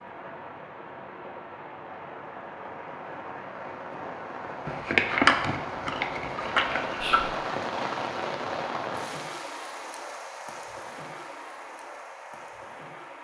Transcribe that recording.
(no speech)